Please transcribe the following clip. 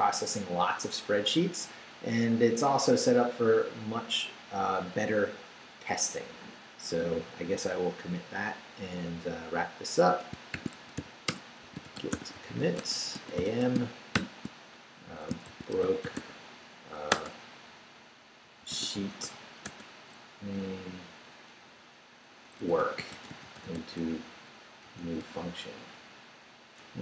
processing lots of spreadsheets, and it's also set up for much better testing. So I guess I will commit that and wrap this up. Git commit am broke sheet work into new function.